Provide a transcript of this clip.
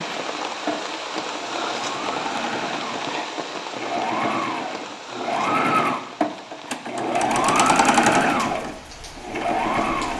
(no speech)